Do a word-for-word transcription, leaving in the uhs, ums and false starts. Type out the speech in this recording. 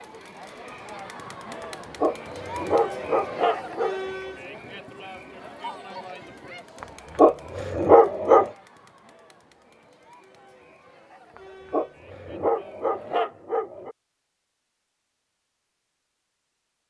(no speech)